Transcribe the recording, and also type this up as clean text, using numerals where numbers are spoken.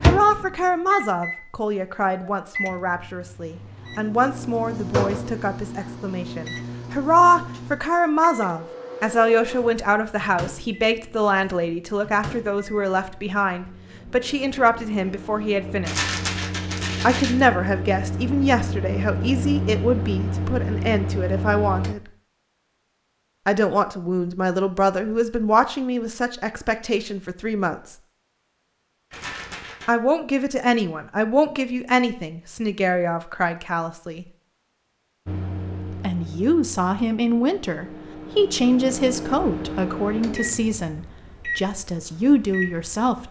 "Hurrah for Karamazov!" Kolya cried once more rapturously, and once more the boys took up his exclamation, "Hurrah for Karamazov!" As Alyosha went out of the house, he begged the landlady to look after those who were left behind, but she interrupted him before he had finished. "I could never have guessed, even yesterday, how easy it would be to put an end to it if I wanted. I don't want to wound my little brother, who has been watching me with such expectation for 3 months. I won't give it to anyone. I won't give you anything," Snegiryov cried callously. "And you saw him in winter. He changes his coat according to season, just as you do yourself,